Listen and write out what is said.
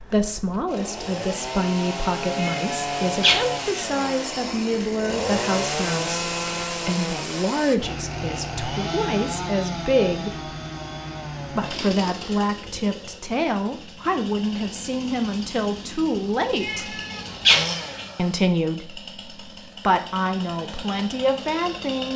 The smallest of the Spunny pocket mice is about the size of Nibbler the house mouse, and the largest is twice as big. But for that black-tipped tail, I wouldn't have seen him until too late. Continued. But I know plenty of bad things.